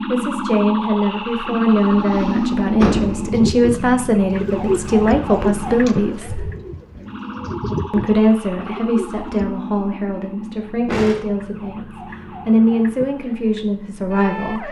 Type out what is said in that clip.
Mrs. Jane had never before known very much about interest, and she was fascinated with its delightful possibilities. And could answer. A heavy step down the hall heralded Mr. Frank Blaisdell's advance, and in the ensuing confusion of his arrival,